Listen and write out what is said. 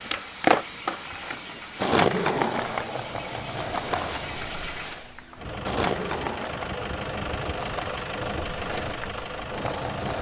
(no speech)